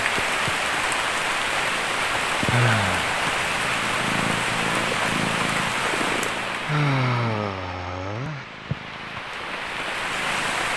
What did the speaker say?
(no speech)